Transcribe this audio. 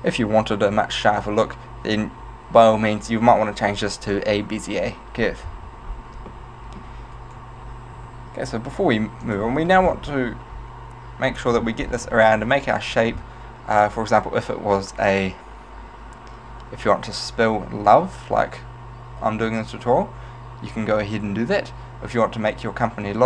If you wanted a much sharper look, then by all means you might want to change this to a Bezier curve. Okay, so before we move on, we now want to make sure that we get this around and make our shape. For example, if you want to spell love like I'm doing in this tutorial, you can go ahead and do that. If you want to make your company logo